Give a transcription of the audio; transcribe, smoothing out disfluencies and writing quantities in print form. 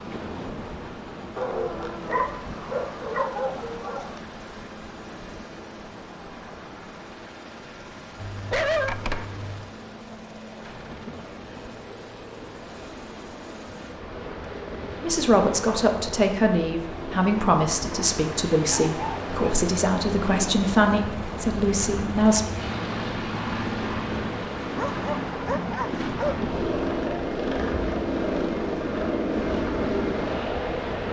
Mrs. Roberts got up to take her leave, having promised to speak to Lucy. "Of course it is out of the question, Fanny," said Lucy. "Now